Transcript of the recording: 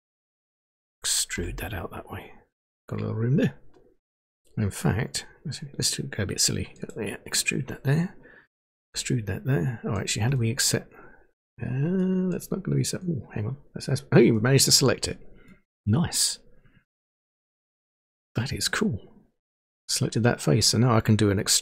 extrude that out that way. Got a little room there. In fact, let's go a bit silly. Yeah, extrude that there. Extrude that there. Oh, actually, how do we accept? That's not going to be so. Oh, hang on. Oh, we managed to select it. Nice. That is cool. Selected that face, so now I can do an